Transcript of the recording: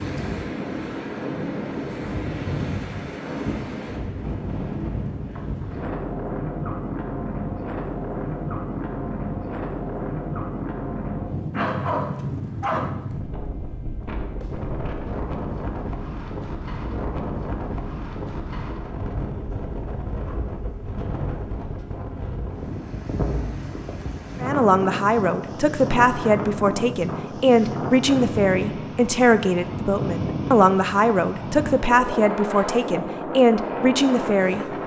Ran along the high road, took the path he had before taken, and, reaching the ferry, interrogated the boatman. Along the high road, took the path he had before taken, and, reaching the ferry,